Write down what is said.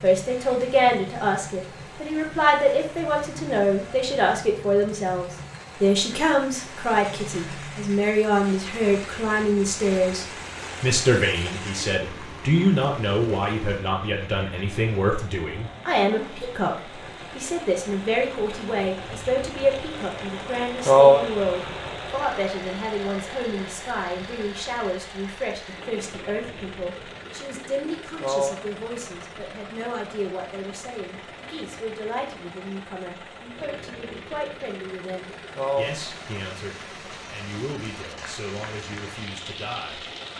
First they told the gander to ask it, but he replied that if they wanted to know, they should ask it for themselves. "There she comes," cried Kitty, as Marianne was heard climbing the stairs. "Mr. Vane," he said, "do you not know why you have not yet done anything worth doing?" "I am a peacock." He said this in a very haughty way, as though to be a peacock in the grandest thing in the world. Far better than having one's home in the sky and bringing showers to refresh the thirsty earth people. She was dimly conscious of their voices, but had no idea what they were saying. Geese were delighted with the newcomer, and hoped he would be quite friendly with them. "Yes," he answered, "and you will be dead so long as you refuse to die."